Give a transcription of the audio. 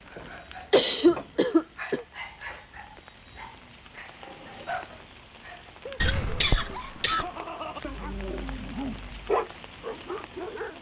(no speech)